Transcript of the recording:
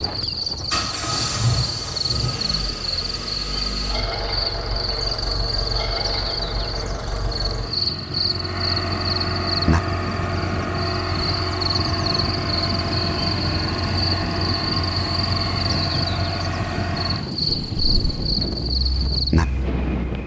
(no speech)